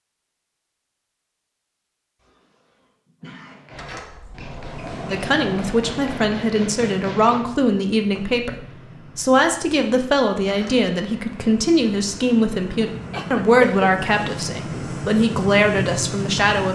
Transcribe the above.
The cunning with which my friend had inserted a wrong clue in the evening paper, so as to give the fellow the idea that he could continue his scheme with impunity. Not a word would our captive say, but he glared at us from the shadow of